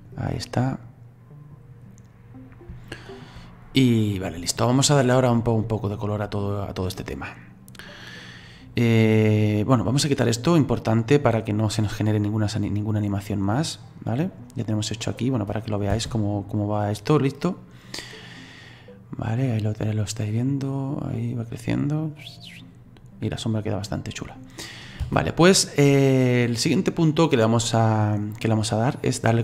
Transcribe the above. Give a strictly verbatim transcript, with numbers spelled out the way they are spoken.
Ahí está. Y vale, listo. Vamos a darle ahora un, po un poco de color a todo, a todo este tema. Eh, bueno, vamos a quitar esto, importante para que no se nos genere ninguna, ninguna animación más, ¿vale? Ya tenemos hecho aquí, bueno, para que lo veáis cómo, cómo va esto, listo. Vale, ahí lo, lo estáis viendo, ahí va creciendo. Y la sombra queda bastante chula. Vale, pues eh, el siguiente punto que le vamos a, que le vamos a dar es darle